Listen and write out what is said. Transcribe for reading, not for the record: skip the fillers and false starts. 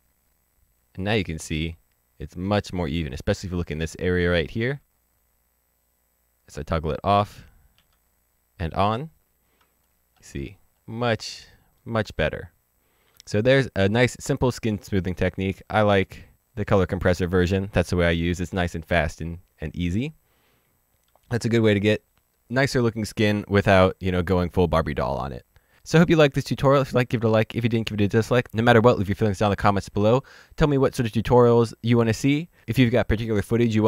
And now you can see it's much more even, especially if you look in this area right here. As I toggle it off and on, you see, much better. So there's a nice simple skin smoothing technique. I like the color compressor version. That's the way I use. It's nice and fast and easy. That's a good way to get nicer looking skin without, you know, going full Barbie doll on it. So I hope you liked this tutorial. If you liked, give it a like. If you didn't, give it a dislike. No matter what, leave your feelings down in the comments below. Tell me what sort of tutorials you want to see. If you've got particular footage you want